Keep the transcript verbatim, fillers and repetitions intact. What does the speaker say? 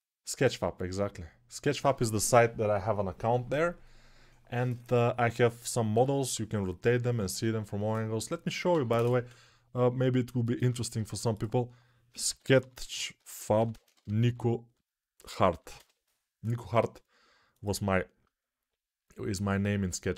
Sketchfab, exactly. Sketchfab is the site that I have an account there. And uh, I have some models, you can rotate them and see them from all angles. Let me show you, by the way, uh, maybe it will be interesting for some people. Sketchfab Nico Hart. Nico Hart was my is my name in Sketch.